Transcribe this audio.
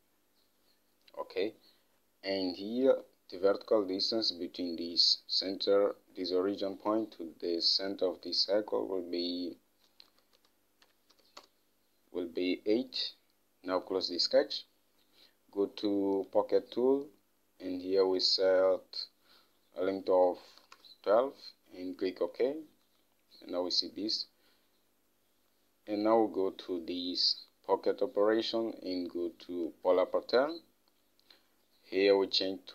Okay, and here the vertical distance between this origin point to the center of this circle will be 8. Now close the sketch, go to pocket tool, and here we set a length of 12 and click OK. And now we see this, and now we go to this pocket operation and go to polar pattern. Here we change to